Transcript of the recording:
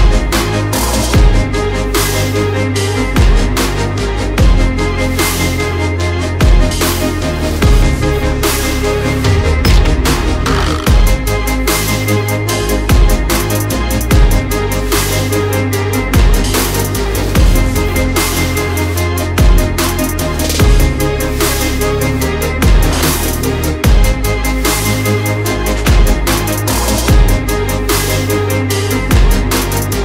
(no speech)